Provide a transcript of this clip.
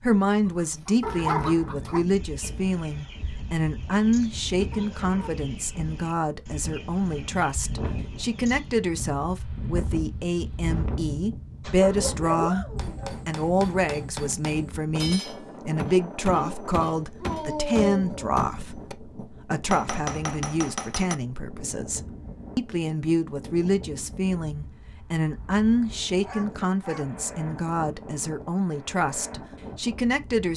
Her mind was deeply imbued with religious feeling and an unshaken confidence in God as her only trust. She connected herself with the AME, bed of straw and old rags was made for me in a big trough called the tan trough, a trough having been used for tanning purposes. Deeply imbued with religious feeling and an unshaken confidence in God as her only trust, she connected herself